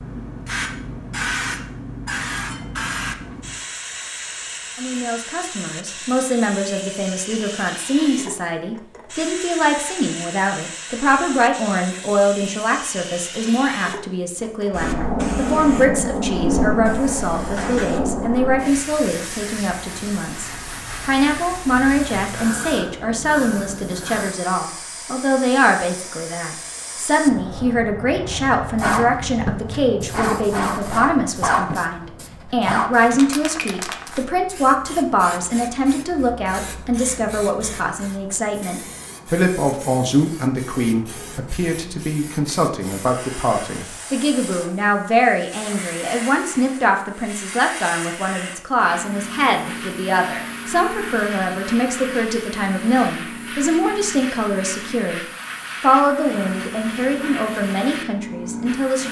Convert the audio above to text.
O'Neill's customers, mostly members of the famous Liederkranz Singing Society, didn't feel like singing without it. The proper bright orange, oiled and shellacked surface is more apt to be a sickly lacquer. The formed bricks of cheese are rubbed with salt for 3 days, and they ripen slowly, taking up to 2 months. Pineapple, Monterey Jack, and sage are seldom listed as cheddars at all, although they are basically that. Suddenly, he heard a great shout from the direction of the cage where the baby hippopotamus was confined, and, rising to his feet, the prince walked to the bars and attempted to look out and discover what was causing the excitement. Philip of Anjou and the Queen appeared to be consulting about departing. The gigaboo, now very angry, at once nipped off the prince's left arm with one of its claws and his head with the other. Some prefer, however, to mix the curds at the time of milling, as a more distinct color is secured. Followed the wind and carried him over many countries until his